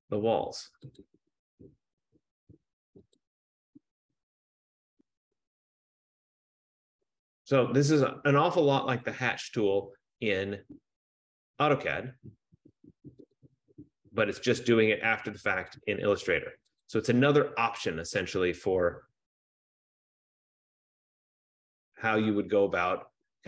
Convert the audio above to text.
the walls. So this is an awful lot like the hatch tool in AutoCAD, but it's just doing it after the fact in Illustrator. So it's another option essentially for how you would go about